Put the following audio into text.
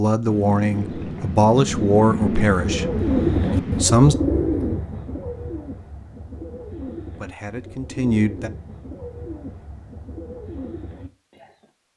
Blood the warning, abolish war or perish. But had it continued that